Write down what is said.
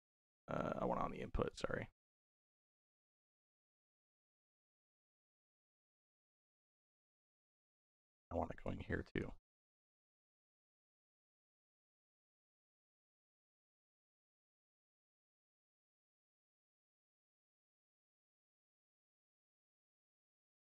I want on the input, sorry. I want it going here too.